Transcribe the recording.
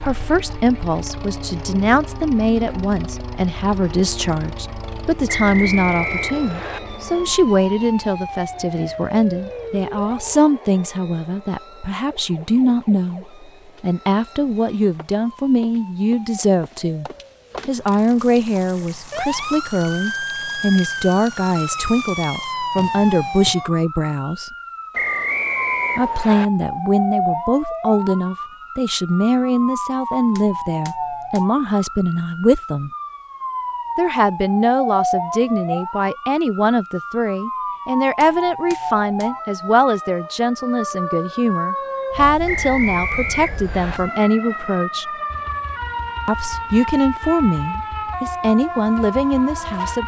Her first impulse was to denounce the maid at once and have her discharged, but the time was not opportune, so she waited until the festivities were ended. There are some things, however, that perhaps you do not know, and after what you have done for me, you deserve to." His iron-gray hair was crisply curly, and his dark eyes twinkled out from under bushy gray brows. "I planned that when they were both old enough, they should marry in the South and live there, and my husband and I with them." There had been no loss of dignity by any one of the three, and their evident refinement, as well as their gentleness and good humor, had until now protected them from any reproach. "Perhaps you can inform me, is anyone living in this house at